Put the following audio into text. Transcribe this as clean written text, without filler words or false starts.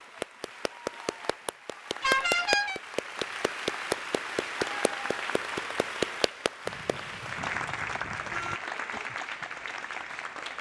(no speech)